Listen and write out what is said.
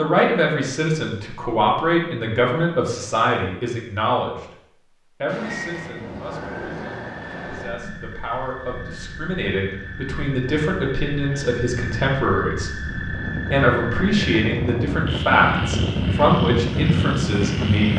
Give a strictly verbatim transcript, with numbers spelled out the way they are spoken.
The right of every citizen to cooperate in the government of society is acknowledged. Every citizen must possess the power of discriminating between the different opinions of his contemporaries, and of appreciating the different facts from which inferences may be